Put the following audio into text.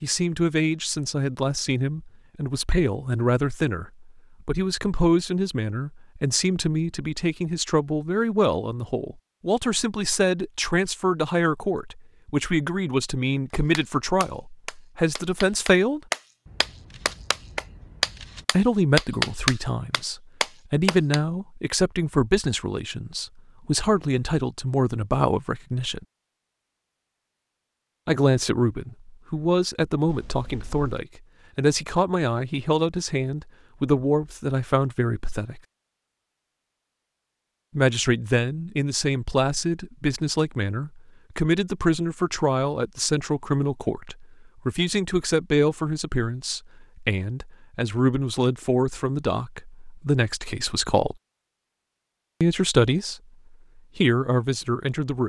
He seemed to have aged since I had last seen him, and was pale and rather thinner, but he was composed in his manner, and seemed to me to be taking his trouble very well on the whole. Walter simply said, transferred to higher court, which we agreed was to mean committed for trial. Has the defense failed? I had only met the girl 3 times, and even now, excepting for business relations, was hardly entitled to more than a bow of recognition. I glanced at Reuben, who was at the moment talking to Thorndyke, and as he caught my eye, he held out his hand with a warmth that I found very pathetic. The magistrate then, in the same placid, businesslike manner, committed the prisoner for trial at the Central Criminal Court, refusing to accept bail for his appearance, and, as Reuben was led forth from the dock, the next case was called. At your studies. Here our visitor entered the room.